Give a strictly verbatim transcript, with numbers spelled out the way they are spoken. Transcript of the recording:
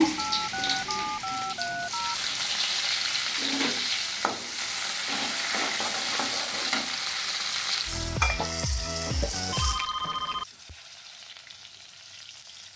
(no speech)